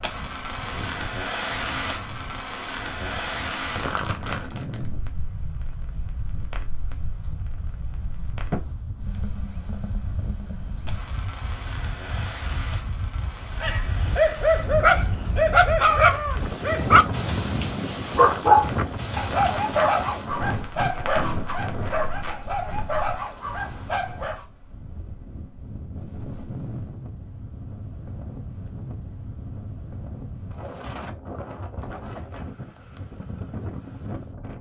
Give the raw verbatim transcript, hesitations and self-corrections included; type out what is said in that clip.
(no speech)